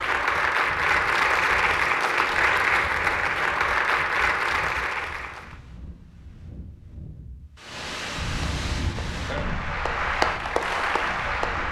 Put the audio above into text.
(no speech)